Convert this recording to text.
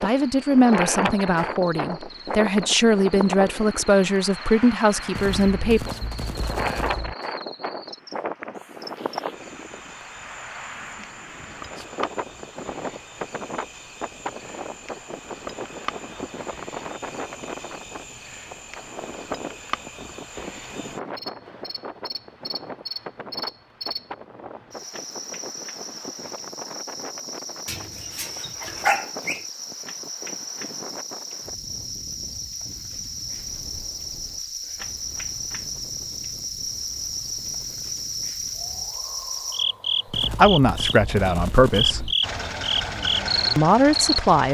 Diva did remember something about hoarding. There had surely been dreadful exposures of prudent housekeepers in the paper. I will not scratch it out on purpose. Moderate supply